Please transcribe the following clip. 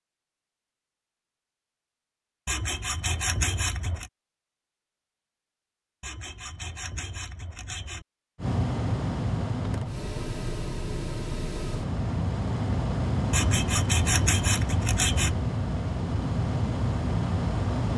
(no speech)